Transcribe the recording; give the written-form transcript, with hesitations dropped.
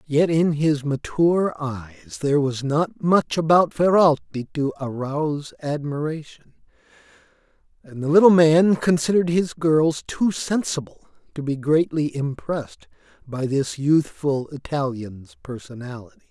Yet in his mature eyes there was not much about Ferralti to arouse admiration, and the little man considered his girls too sensible to be greatly impressed by this youthful Italian's personality.